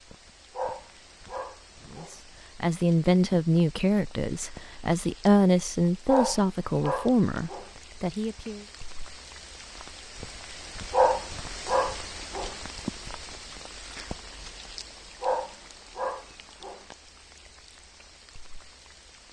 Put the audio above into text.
as the inventor of new characters, as the earnest and philosophical reformer that he appeared.